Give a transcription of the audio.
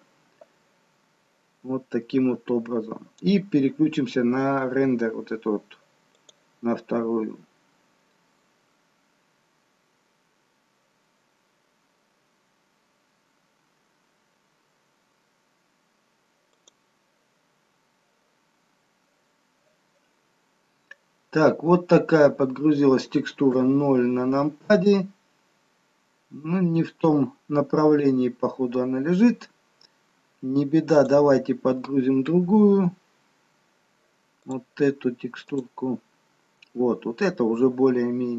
Вот таким вот образом. И переключимся на рендер, вот это вот, на вторую. Так, вот такая подгрузилась текстура 0 на нампаде. Ну, не в том направлении, походу, она лежит. Не беда, давайте подгрузим другую. Вот эту текстурку. Вот это уже более-менее.